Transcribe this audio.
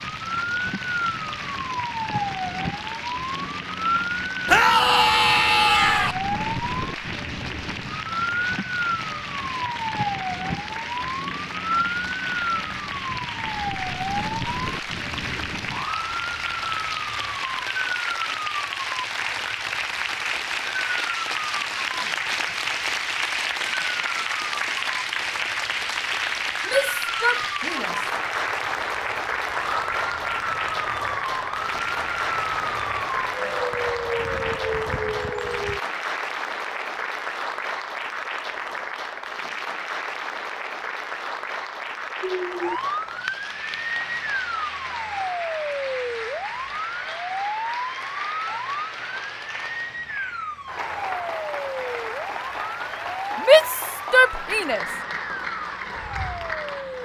Mr. Penis!